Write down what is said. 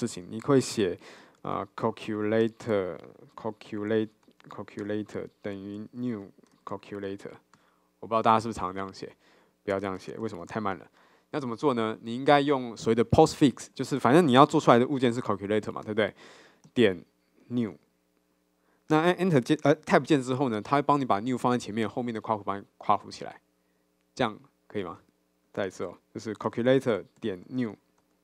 事情，你会写calculator 等于 new calculator， 我不知道大家是不是常这样写，不要这样写，为什么？太慢了。要怎么做呢？你应该用所谓的 postfix， 就是反正你要做出来的物件是 calculator 嘛，对不对？点 new， 那按 Enter Tab 键之后呢，它会帮你把 new 放在前面，后面的括弧帮你括弧起来，这样可以吗？再一次哦，就是 calculator 点 new，